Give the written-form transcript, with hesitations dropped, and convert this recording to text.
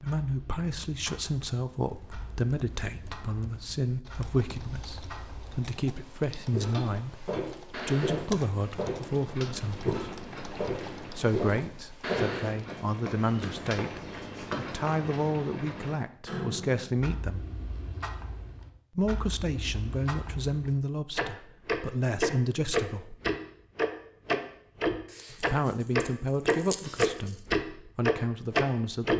a man who piously shuts himself up to meditate upon the sin of wickedness, and to keep it fresh in his mind, joins a brotherhood of awful examples. So great, said they, are the demands of state, a tithe of all that we collect will scarcely meet them. More crustacean very much resembling the lobster, but less indigestible. Apparently being compelled to give up the custom on account of the foulness of the